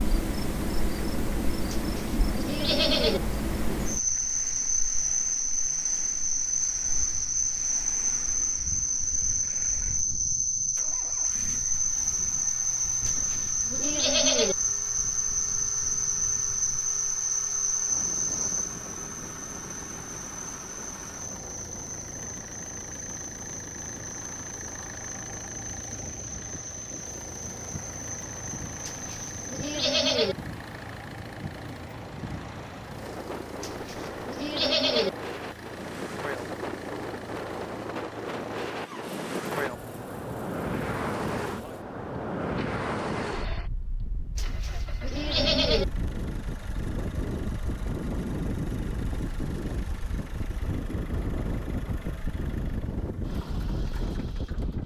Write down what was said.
(no speech)